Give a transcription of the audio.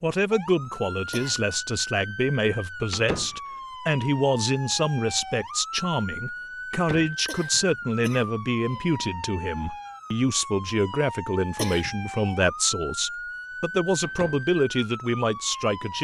whatever good qualities Lester Slagby may have possessed, and he was in some respects charming, courage could certainly never be imputed to him. Useful geographical information from that source. But there was a probability that we might strike a